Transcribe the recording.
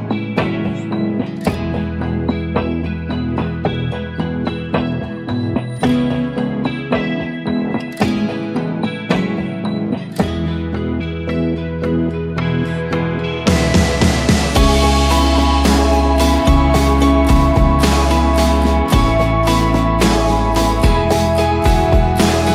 (no speech)